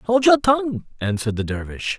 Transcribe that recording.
"Hold your tongue," answered the dervish.